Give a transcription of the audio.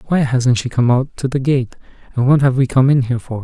Why hasn't she come out to the gate? And what have we come in here for?